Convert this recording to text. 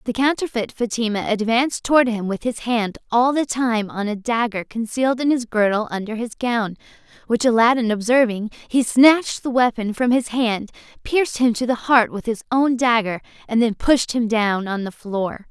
The counterfeit Fatima advanced toward him with his hand all the time on a dagger concealed in his girdle under his gown, which Aladdin observing, he snatched the weapon from his hand, pierced him to the heart with his own dagger, and then pushed him down on the floor.